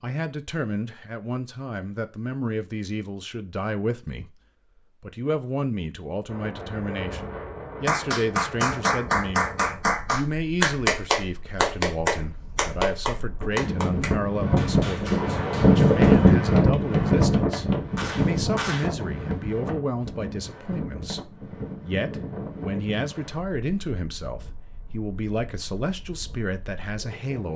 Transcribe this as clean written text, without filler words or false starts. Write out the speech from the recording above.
I had determined at one time that the memory of these evils should die with me, but you have won me to alter my determination. Yesterday the stranger said to me, "You may easily perceive, Captain Walton, that I have suffered great and unparalleled misfortunes, which a man has a double existence. He may suffer misery and be overwhelmed by disappointments, yet when he has retired into himself, he will be like a celestial spirit that has a halo